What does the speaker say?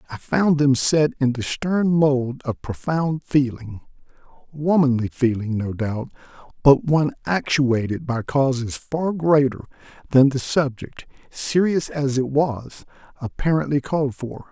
I found them set in the stern mold of profound feeling, womanly feeling, no doubt, but one actuated by causes far greater than the subject, serious as it was, apparently called for.